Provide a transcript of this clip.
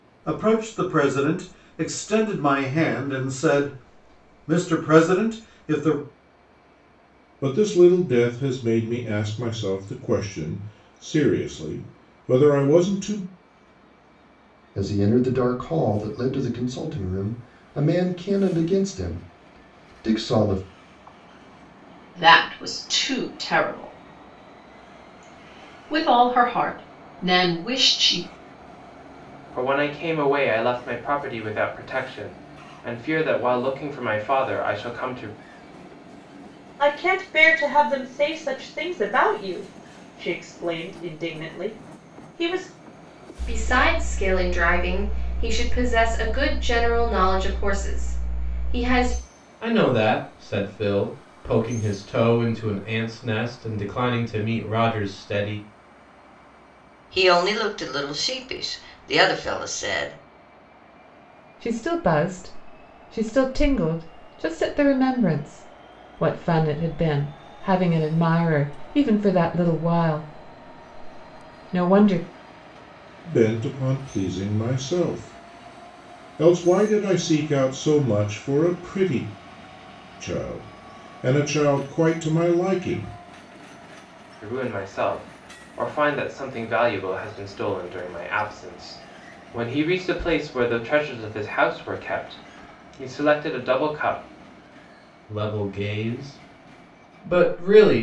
approached the President, extended my hand, and said, "Mr. President, if the..." But this little death has made me ask myself the question, seriously, whether I wasn't too... As he entered the dark hall that led to the consulting room, a man cannoned against him. Dick saw the... That was too terrible. With all her heart, Nan wished she... For when I came away, I left my property without protection, and fear that while looking for my father, I shall come to... I can't bear to have them say such things about you, she exclaimed indignantly. He was... Besides skill in driving, he should possess a good general knowledge of horses. He has... I know that, said Phil, poking his toe into an ant's nest and declining to meet Roger's steady. He only looked a little sheepish, the other fellow said. She still buzzed. She still tingled, just at the remembrance. What fun it had been, having an admirer, even for that little while. No wonder... bent upon pleasing myself. Else why did I seek out so much for a pretty child, and a child quite to my liking? To ruin myself, or find that something valuable has been stolen during my absence. When he reached a place where the treasures of his house were kept, he selected a double cup. Level gaze. But really,